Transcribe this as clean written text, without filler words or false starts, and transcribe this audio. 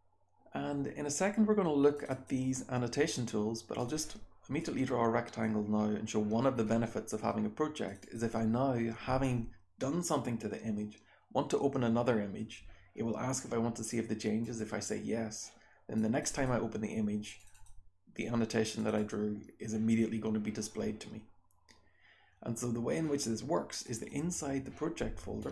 And in a second we're going to look at these annotation tools, but I'll just immediately draw a rectangle now and show one of the benefits of having a project is if I now, having done something to the image, want to open another image, it will ask if I want to save the changes. If I say yes, then the next time I open the image, the annotation that I drew is immediately going to be displayed to me. And so the way in which this works is that inside the project folder,